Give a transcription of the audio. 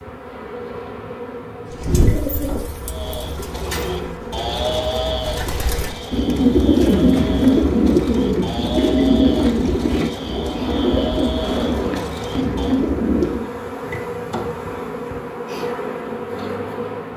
(no speech)